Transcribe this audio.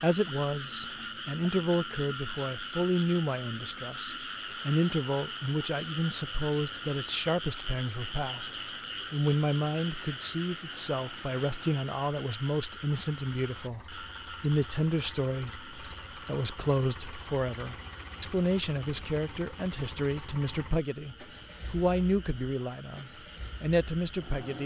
As it was, an interval occurred before I fully knew my own distress, an interval in which I even supposed that its sharpest pangs were past, and when my mind could soothe itself by resting on all that was most innocent and beautiful, in the tender story that was closed forever. Explanation of his character and history to Mr. Peggotty, who I knew could be relied on, and yet to Mr. Peggotty